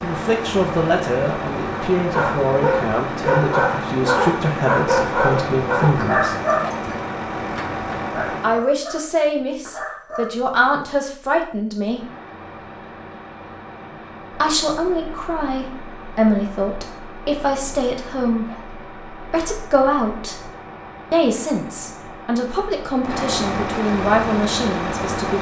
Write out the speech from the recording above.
The affliction of the latter, and the appearance of war in camp, tended to produce stricter habits of personal cleanliness. "I wish to say, miss, that your aunt has frightened me." "I shall only cry," Emily thought, "if I stay at home. Better go out." Days since, and a public competition between rival machines was to be